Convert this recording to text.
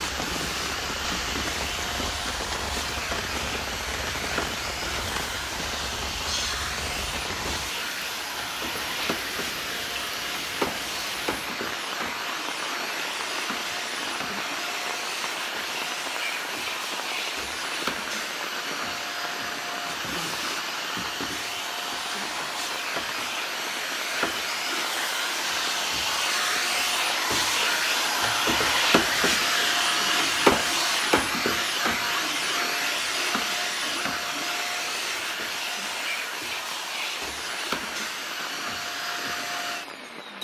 (no speech)